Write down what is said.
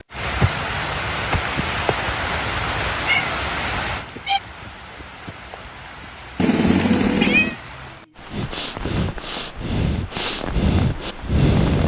(no speech)